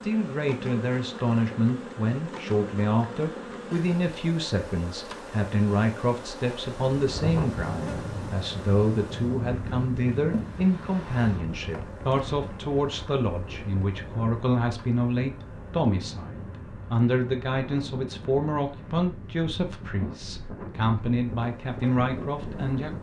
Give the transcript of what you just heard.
Still greater their astonishment when, shortly after, within a few seconds, Captain Ryecroft steps upon the same ground, as though the two had come thither in companionship, starts off towards the lodge in which Coracle has been of late domiciled, under the guidance of its former occupant, Joseph Preece, accompanied by Captain Ryecroft and Jack